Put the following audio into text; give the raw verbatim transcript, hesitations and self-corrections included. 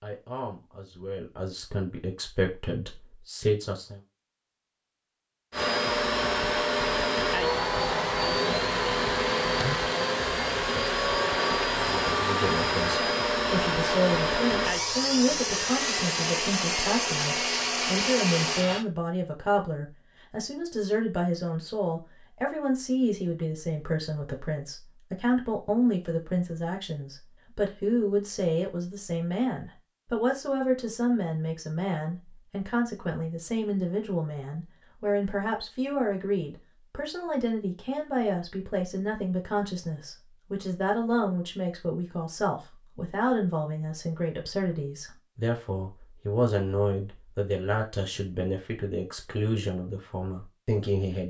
I am, as well as can be expected, said Sassam. Enter the soul of a prince, carrying with it the consciousness of the prince's past life. Enter and inform the body of a cobbler. As soon as deserted by his own soul, every one sees he would be the same person with the prince, accountable only for the prince's actions. But who would say it was the same man? But whatsoever to some men makes a man, and consequently the same individual man, wherein perhaps few are agreed, personal identity can by us be placed in nothing but consciousness, which is that alone which makes what we call self, without involving us in great absurdities. Therefore, he was annoyed that the latter should benefit to the exclusion of the former, thinking he had